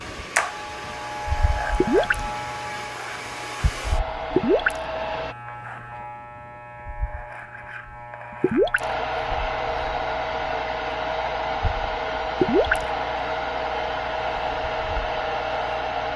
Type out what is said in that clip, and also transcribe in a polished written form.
(no speech)